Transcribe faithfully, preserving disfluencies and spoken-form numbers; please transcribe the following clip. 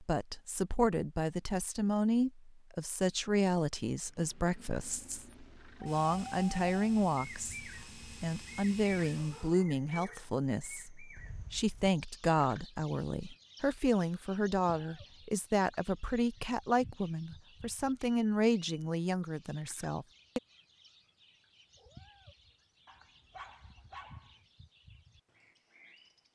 but supported by the testimony of such realities as breakfasts, long untiring walks, and unvarying blooming healthfulness. She thanked God hourly. Her feeling for her daughter is that of a pretty cat-like woman for something enragingly younger than herself.